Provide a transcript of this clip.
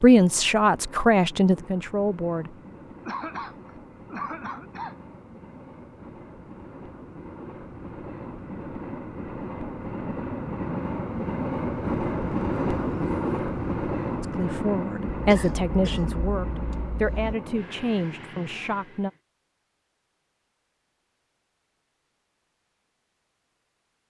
Brian's shots crashed into the control board. Forward. As the technicians worked, their attitude changed from shocked